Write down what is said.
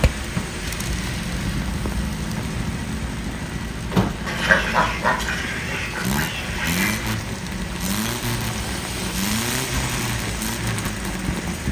(no speech)